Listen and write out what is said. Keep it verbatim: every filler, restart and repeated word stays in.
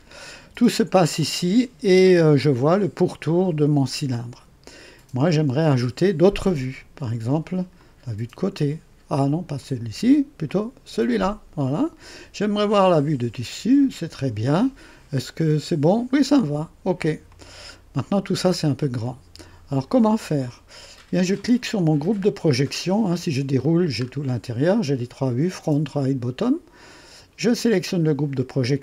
Tout se passe ici et euh, je vois le pourtour de mon cylindre. Moi, j'aimerais ajouter d'autres vues. Par exemple, la vue de côté. Ah non, pas celui-ci, plutôt celui-là. Voilà. J'aimerais voir la vue de dessus, c'est très bien. Est-ce que c'est bon? Oui, ça va. OK. Maintenant, tout ça, c'est un peu grand. Alors, comment faire? Bien, je clique sur mon groupe de projection. Hein, si je déroule, j'ai tout l'intérieur. J'ai les trois vues, front, right, bottom. Je sélectionne le groupe de projection.